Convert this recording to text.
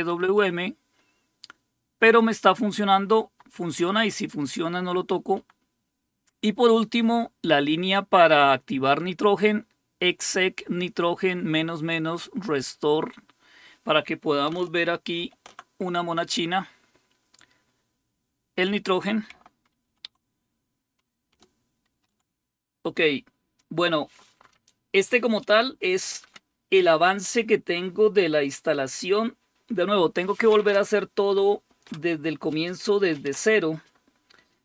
WM, pero me está funcionando, funciona, y si funciona no lo toco. Y por último, la línea para activar Nitrogen, exec Nitrogen -- restore, para que podamos ver aquí una mona china, el Nitrogen. Ok, bueno, este como tal es el avance que tengo de la instalación. De nuevo, tengo que volver a hacer todo desde el comienzo, desde cero.